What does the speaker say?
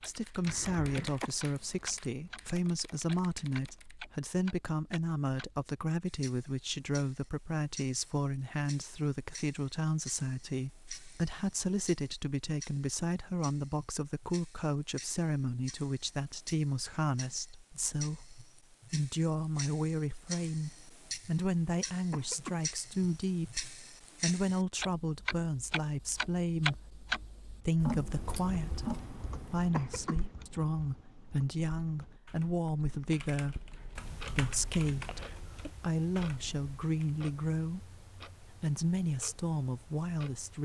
Stiff Commissariat officer of 60, famous as a martinet, had then become enamoured of the gravity with which she drove the proprieties 4 in hand through the Cathedral Town Society, and had solicited to be taken beside her on the box of the cool coach of ceremony to which that team was harnessed. So, endure my weary frame, and when thy anguish strikes too deep, and when all troubled burns life's flame, think of the quiet, final sleep, strong and young and warm with vigour. Unscathed, I long shall greenly grow, and many a storm of wildest